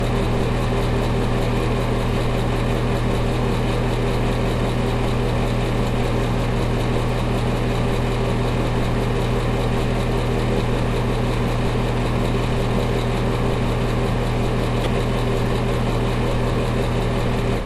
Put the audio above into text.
(no speech)